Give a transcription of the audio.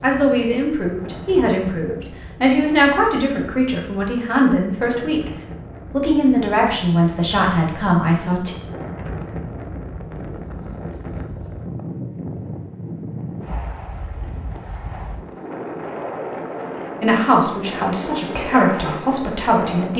As Louisa improved, he had improved, and he was now quite a different creature from what he had been the first week. Looking in the direction whence the shot had come, I saw two. In a house which had such a character, hospitality, and